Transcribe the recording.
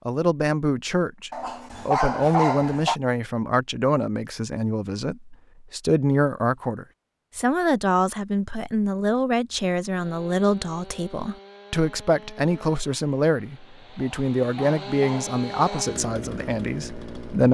a little bamboo church, open only when the missionary from Archidona makes his annual visit, stood near our quarters. Some of the dolls have been put in the little red chairs around the little doll table. To expect any closer similarity between the organic beings on the opposite sides of the Andes than